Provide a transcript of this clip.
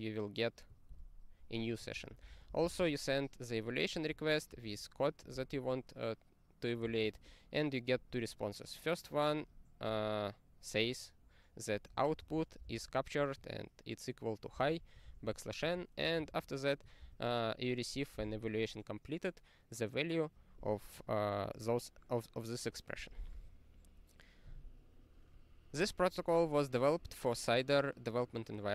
you will get a new session. Also, you send the evaluation request with code that you want to evaluate, and you get 2 responses. First one says that output is captured and it's equal to high \n, and after that you receive an evaluation completed, the value of this expression. This protocol was developed for Cider development environment.